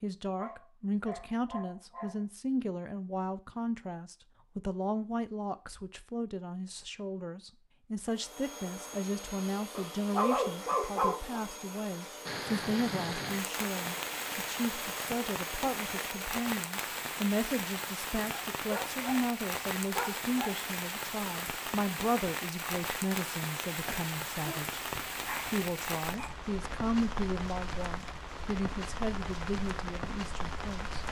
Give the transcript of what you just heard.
His dark, wrinkled countenance was in singular and wild contrast with the long white locks which floated on his shoulders, in such thickness as is to announce that generations had probably passed away since they had last been shorn. The chief decided to part with his companions. The message was dispatched to collect certain others that the most distinguished men of the tribe. "My brother is a great medicine," said the cunning savage. "He will try." "He has come," repeated Magua, hitting his head with the dignity of an Eastern prince.